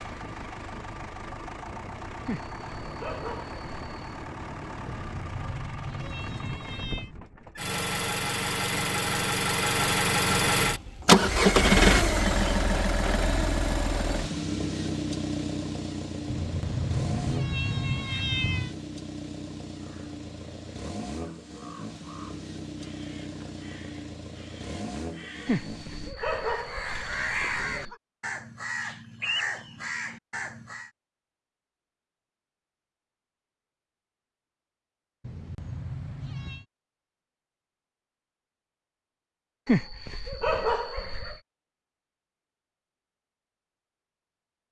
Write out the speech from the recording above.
(no speech)